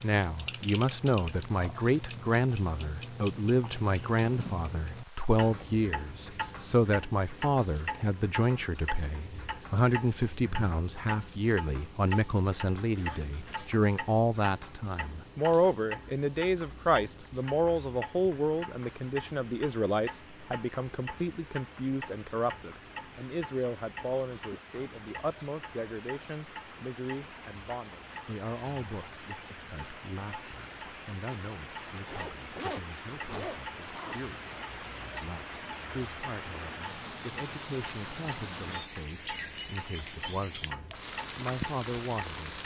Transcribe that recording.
Now, you must know that my great-grandmother outlived my grandfather 12 years, so that my father had the jointure to pay, £150 half-yearly on Michaelmas and Lady Day during all that time. Moreover, in the days of Christ, the morals of the whole world and the condition of the Israelites had become completely confused and corrupted, and Israel had fallen into a state of the utmost degradation, misery, and bondage. They are all books which excite laughter, and thou knowest, Nicole, that there is no concept of spirit, love, whose heart, however, if education counted for a faith, in case it was one, my father wanted it,